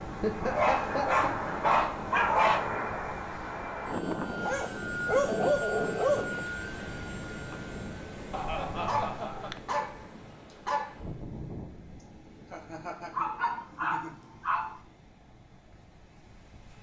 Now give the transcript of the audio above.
(no speech)